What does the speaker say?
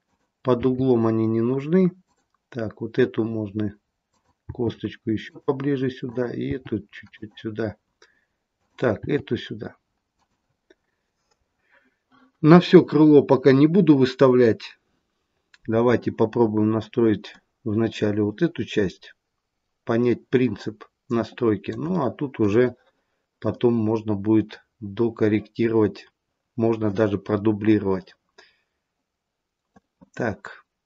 Под углом они не нужны. Так, вот эту можно косточку еще поближе сюда. И эту чуть-чуть сюда. Так, эту сюда. На все крыло пока не буду выставлять. Давайте попробуем настроить вначале вот эту часть. Понять принцип настройки. Ну а тут уже потом можно будет докорректировать. Можно даже продублировать. Так,